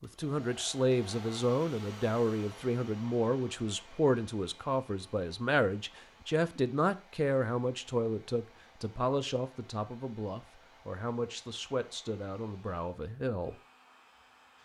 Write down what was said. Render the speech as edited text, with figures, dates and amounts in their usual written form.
With 200 slaves of his own and a dowry of 300 more, which was poured into his coffers by his marriage, Jeff did not care how much toil it took to polish off the top of a bluff, or how much the sweat stood out on the brow of a hill.